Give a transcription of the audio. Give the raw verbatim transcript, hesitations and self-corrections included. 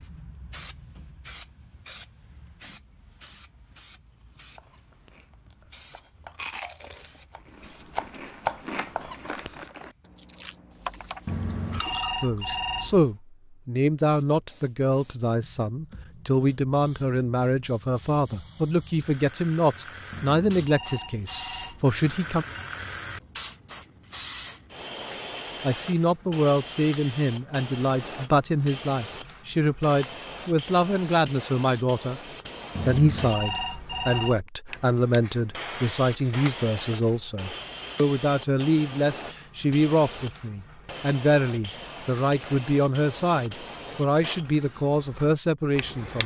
Rose. So, name thou not the girl to thy son, till we demand her in marriage of her father. But look ye, forget him not, neither neglect his case. For should he come, I see not the world save in him, and delight but in his life. She replied, With love and gladness, O my daughter. Then he sighed, and wept, and lamented, reciting these verses also. Without her leave, lest she be wroth with me. And verily, the right would be on her side, for I should be the cause of her separation from